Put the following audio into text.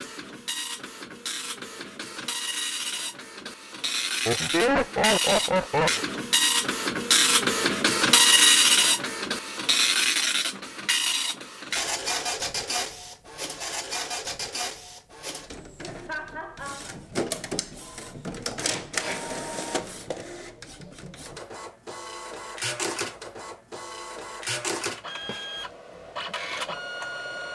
(no speech)